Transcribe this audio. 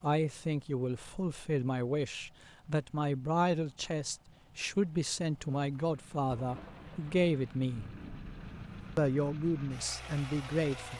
I think you will fulfill my wish that my bridal chest should be sent to my godfather who gave it me. Your goodness and be grateful.